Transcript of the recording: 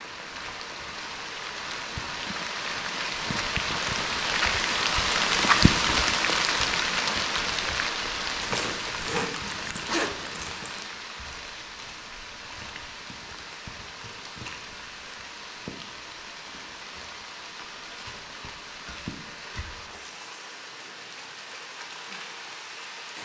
(no speech)